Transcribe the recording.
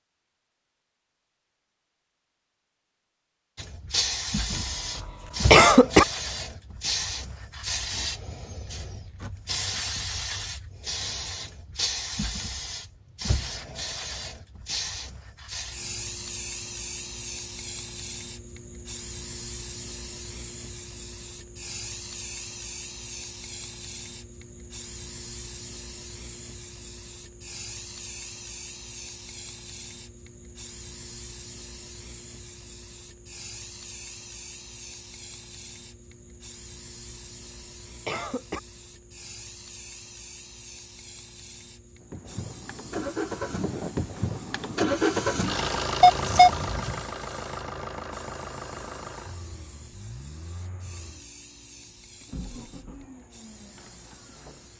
(no speech)